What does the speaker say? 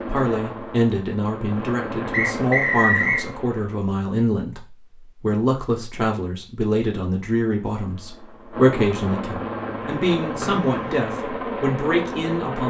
parley ended in our being directed to a small farmhouse a quarter of a mile inland, where luckless travellers belated on the dreary bottoms were occasionally kept, and being somewhat deaf would break in upon